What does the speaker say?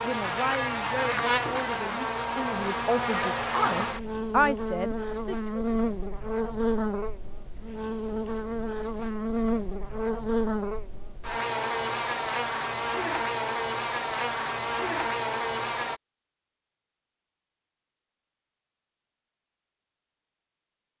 I said,